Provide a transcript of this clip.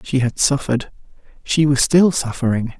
She had suffered. She was still suffering.